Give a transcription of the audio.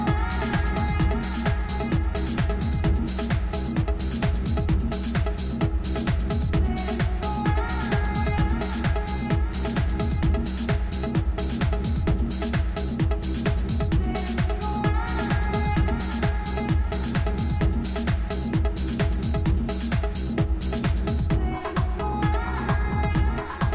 (no speech)